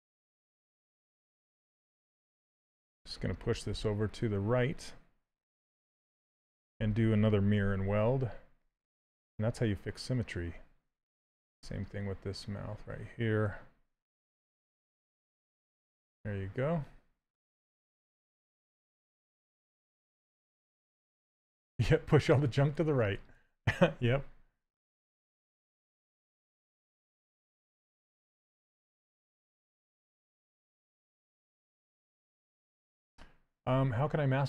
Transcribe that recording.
Just going to push this over to the right and do another mirror and weld. And that's how you fix symmetry. Same thing with this mouth right here. There you go. Yep, push all the junk to the right. Yep. How can I mask